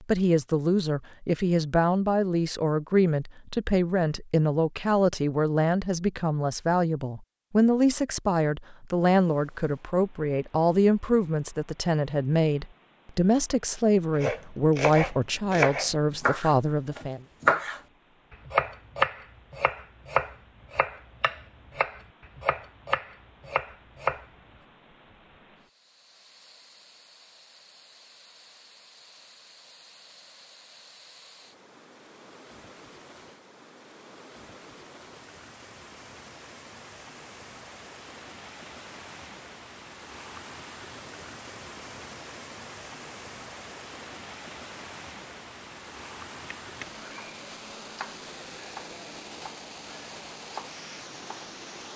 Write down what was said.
but he is the loser if he is bound by lease or agreement to pay rent in a locality where land has become less valuable. When the lease expired, the landlord could appropriate all the improvements that the tenant had made. Domestic slavery, where wife or child serves the father of the family.